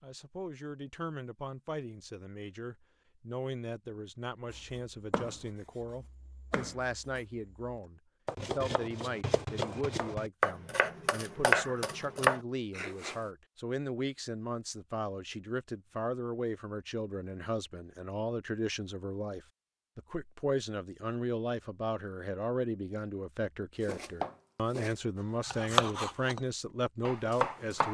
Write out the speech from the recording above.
"I suppose you're determined upon fighting," said the Major, knowing that there was not much chance of adjusting the quarrel. Since last night he had grown. He felt that he would be like them, and it put a sort of chuckling glee into his heart. So in the weeks and months that followed, she drifted farther away from her children and husband and all the traditions of her life. The quick poison of the unreal life about her had already begun to affect her character. Answered the mustanger with a frankness that left no doubt as to